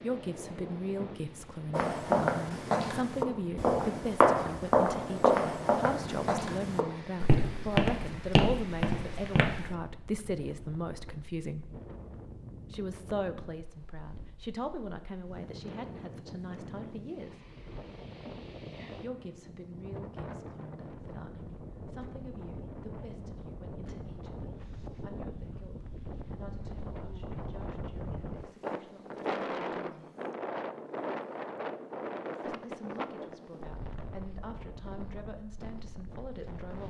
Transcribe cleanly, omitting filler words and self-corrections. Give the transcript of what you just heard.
Your gifts have been real gifts, Clarina. Something of you, the best of you, went into each of them. The hardest job was to learn your way about, for I reckon that of all the mazes that ever were contrived, this city is the most confusing. She was so pleased and proud. She told me when I came away that she hadn't had such a nice time for years. Your gifts have been real gifts, Clarina, said Aunt Emmy. Something of you, the best of you, went into each of them. I knew of their guilt, and I determined I should be judged during their execution. Some luggage was brought out, and after a time Drebber and Stangerson followed it and drove off.